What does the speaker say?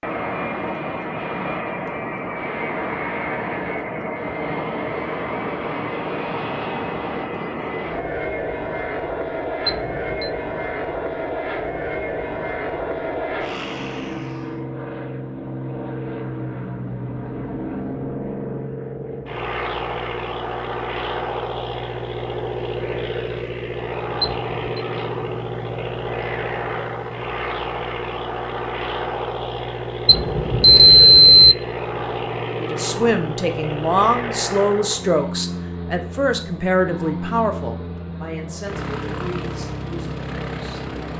Swim, taking long, slow strokes, at first comparatively powerful, by insensible degrees.